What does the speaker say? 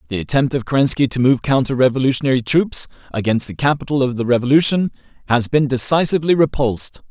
The attempt of Kerensky to move counter-revolutionary troops against the capital of the revolution has been decisively repulsed.